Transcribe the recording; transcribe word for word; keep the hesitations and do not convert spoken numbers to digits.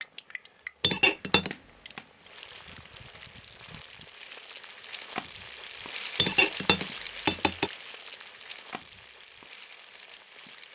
(no speech)